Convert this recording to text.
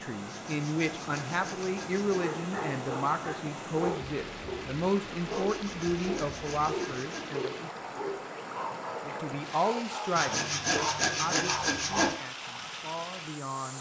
countries in which unhappily irreligion and democracy coexist, the most important duty of philosophers and of intellectuals is to be always striving to take the object of human action far beyond